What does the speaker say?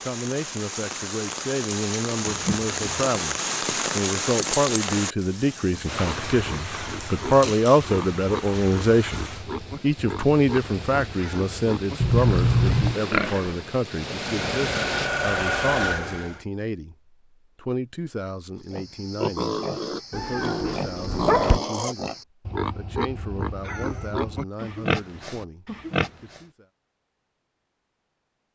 combination affects the great saving in the number of commercial travelers, a result partly due to the decrease in competition, but partly also to better organization. Each of 20 different factories must send its drummers into every part of the country to see business, having sawmills in 1880, 22,000 in 1890, and 33,000 in 1900, a change from about 1,920 to 2,000.